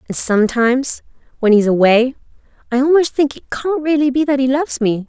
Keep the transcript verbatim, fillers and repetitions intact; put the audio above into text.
And sometimes, when he's away, I almost think it can't really be that he loves me.